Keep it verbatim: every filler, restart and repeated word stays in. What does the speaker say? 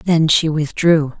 Then she withdrew.